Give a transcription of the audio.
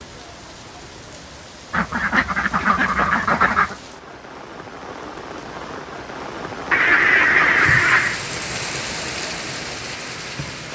(no speech)